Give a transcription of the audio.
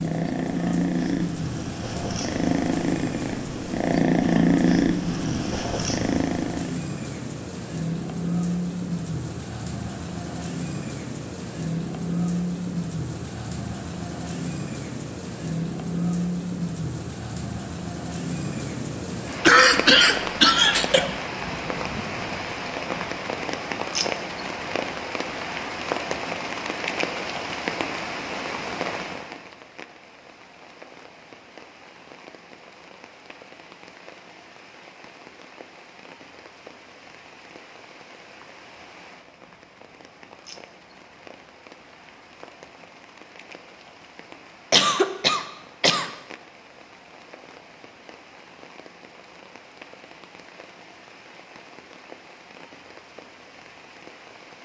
(no speech)